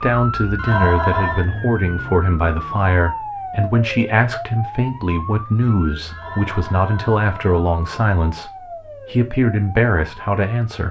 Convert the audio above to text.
down to the dinner that had been hoarding for him by the fire, and when she asked him faintly what news, which was not until after a long silence, he appeared embarrassed how to answer.